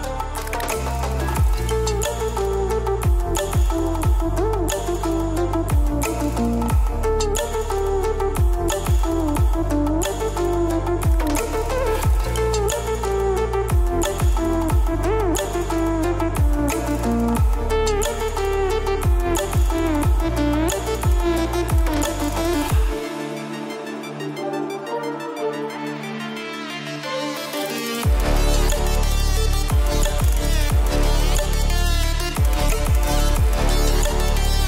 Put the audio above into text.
(no speech)